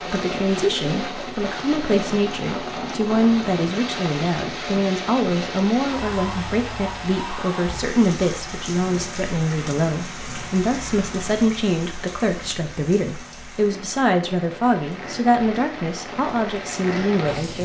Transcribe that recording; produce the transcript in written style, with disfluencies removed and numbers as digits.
But the transition from a commonplace nature to one that is richly endowed demands always a more or less breakneck leap over a certain abyss which yawns threateningly below, and thus must the sudden change with the clerk strike the reader. It was besides rather foggy, so that in the darkness all objects seemed mingled and